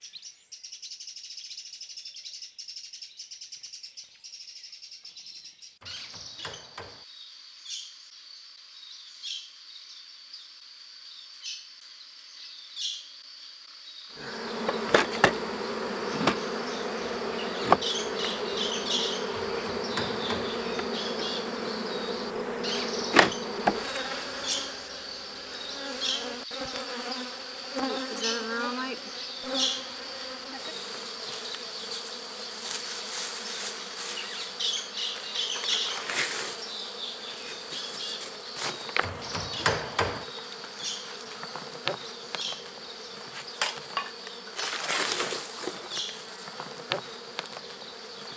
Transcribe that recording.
Is that around right?